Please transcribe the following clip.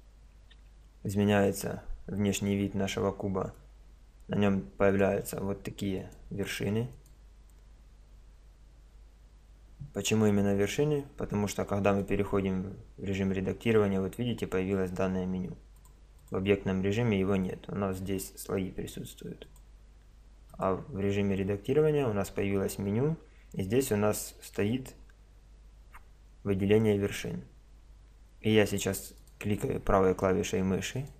изменяется внешний вид нашего куба. На нем появляются вот такие вершины. Почему именно вершины? Потому что когда мы переходим в режим редактирования, вот видите, появилось данное меню. В объектном режиме его нет, у нас здесь слои присутствуют. А в режиме редактирования у нас появилось меню, и здесь у нас стоит выделение вершин. И я сейчас кликаю правой клавишей мыши